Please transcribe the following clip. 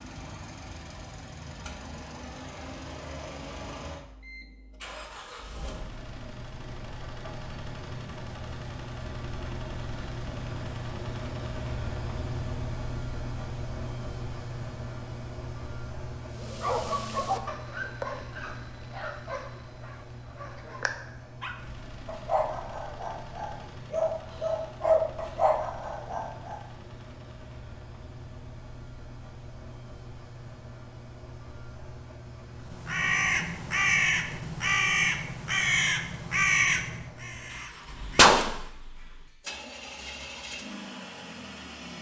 (no speech)